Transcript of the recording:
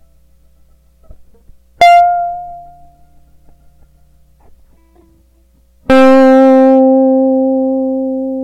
(no speech)